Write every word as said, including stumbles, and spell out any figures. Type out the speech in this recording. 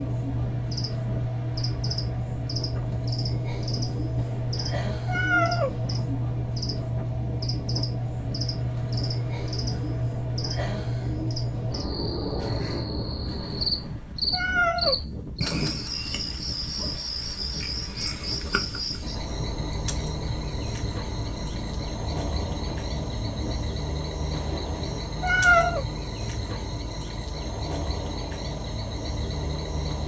(no speech)